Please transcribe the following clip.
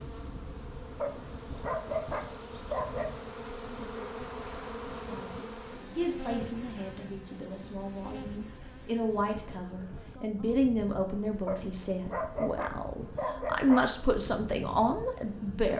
Give Feisty a hand to reach into a small volume in a white cover, and bidding them open their books, he said, "Well, I must put something on. Bear